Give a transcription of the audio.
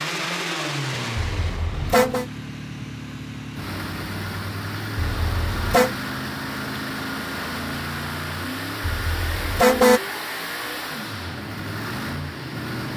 (no speech)